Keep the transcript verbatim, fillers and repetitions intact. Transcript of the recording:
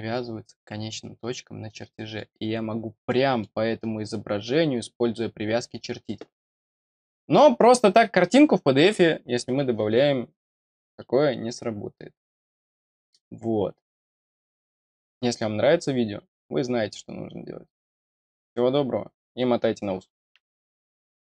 привязываются к конечным точкам на чертеже. И я могу прям по этому изображению, используя привязки, чертить. Но просто так картинку в пи ди эф, если мы добавляем, такое не сработает. Вот. Если вам нравится видео, вы знаете, что нужно делать. Всего доброго и мотайте на ус.